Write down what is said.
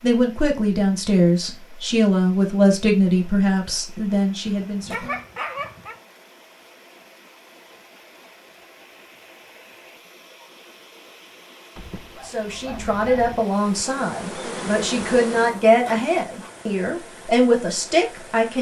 They went quickly downstairs, Sheila with less dignity, perhaps, than she had been surprised. So she trotted up alongside, but she could not get ahead here. And with a stick, I can